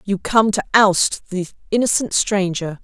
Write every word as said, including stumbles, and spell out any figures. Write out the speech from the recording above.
You come to oust the innocent stranger